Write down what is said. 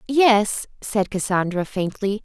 "Yes," said Cassandra faintly.